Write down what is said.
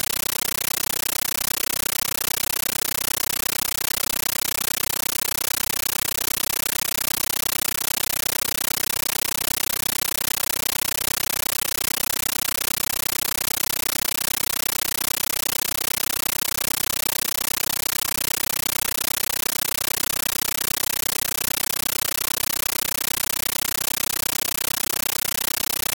(no speech)